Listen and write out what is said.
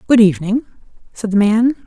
"Good evening," said the man.